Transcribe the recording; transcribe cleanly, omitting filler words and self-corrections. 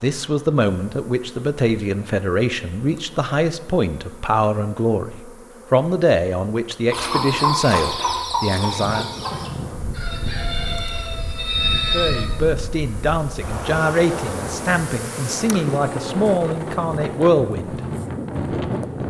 This was the moment at which the Batavian Federation reached the highest point of power and glory. From the day on which the expedition sailed, the anxiety burst in, dancing and gyrating and stamping and singing like a small incarnate whirlwind.